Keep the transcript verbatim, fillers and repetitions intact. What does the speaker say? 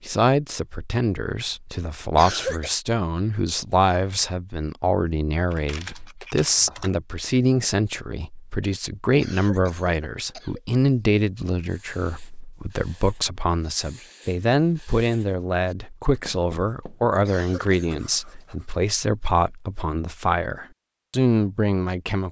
Besides the pretenders to the Philosopher's Stone, whose lives have been already narrated, this and the preceding century produced a great number of writers who inundated literature with their books upon the subject. They then put in their lead, quicksilver, or other ingredients, and placed their pot upon the fire. Soon bring my chemical